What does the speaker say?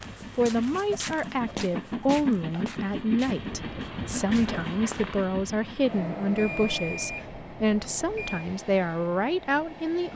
For the Mice are active only at night. Sometimes the burrows are hidden under bushes, and sometimes they are right out in the